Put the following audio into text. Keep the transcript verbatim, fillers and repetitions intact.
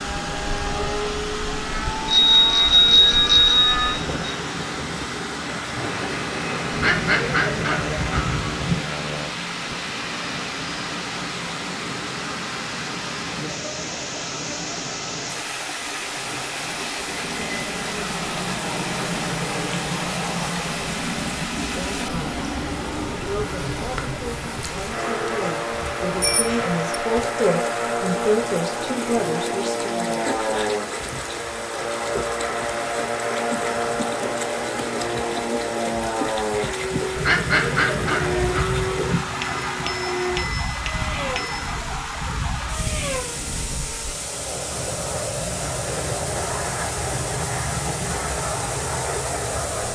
And both those two brothers were still alive.